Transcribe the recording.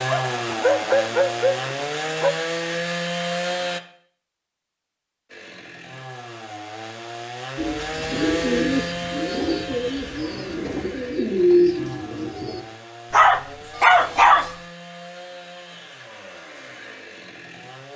(no speech)